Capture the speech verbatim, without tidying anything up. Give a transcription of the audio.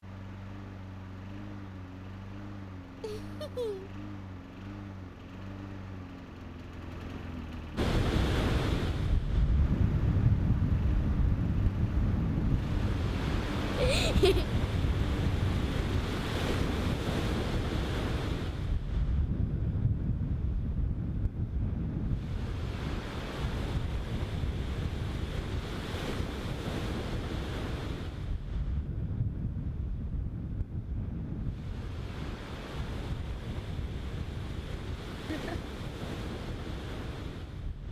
(no speech)